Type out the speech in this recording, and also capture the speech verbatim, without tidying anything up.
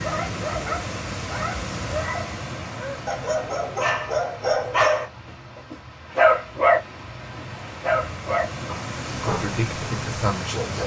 Contradict into some